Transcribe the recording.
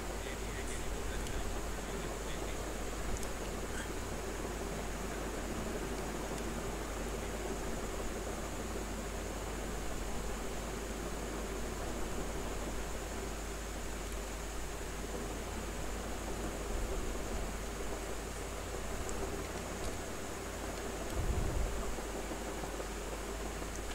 (no speech)